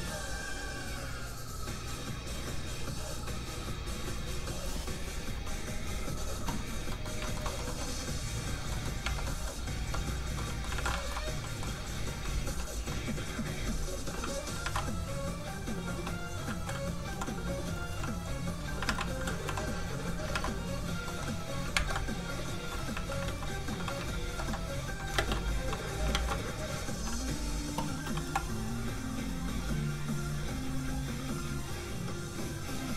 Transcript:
(no speech)